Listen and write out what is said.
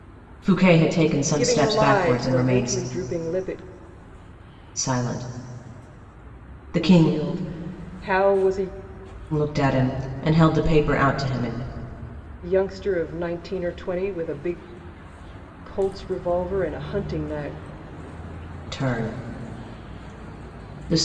Fouquet had taken some steps backwards and remained silent. The king How was he? Looked at him and held the paper out to him. A youngster of 19 or 20 with a big Colt's revolver and a hunting knife. Turn.